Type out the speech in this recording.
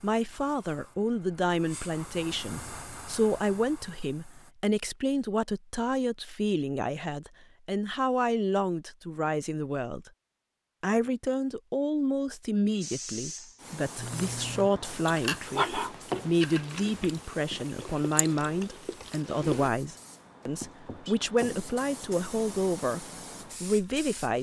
My father owned the diamond plantation, so I went to him and explained what a tired feeling I had and how I longed to rise in the world. I returned almost immediately, but this short flying trip made a deep impression upon my mind and otherwise, which when applied to a holdover revivified